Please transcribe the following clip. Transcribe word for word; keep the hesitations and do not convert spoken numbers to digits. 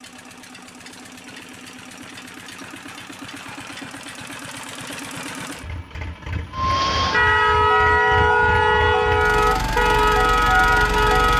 (no speech)